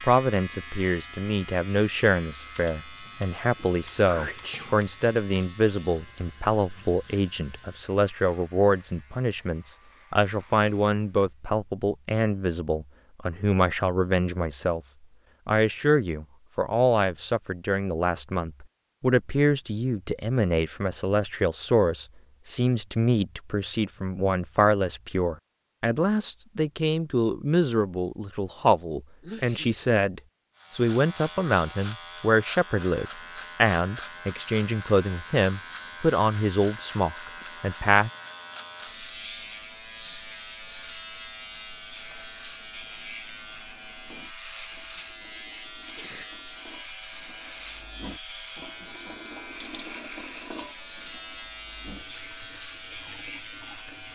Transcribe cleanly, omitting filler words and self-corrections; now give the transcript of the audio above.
Providence appears to me to have no share in this affair, and happily so, for instead of the invisible, impalpable agent of celestial rewards and punishments, I shall find one both palpable and visible, on whom I shall revenge myself. I assure you, for all I have suffered during the last month, what appears to you to emanate from a celestial source seems to me to proceed from one far less pure." At last they came to a miserable little hovel, and she said, "So we went up a mountain where a shepherd lived, and, exchanging clothing with him, put on his old smock, and passed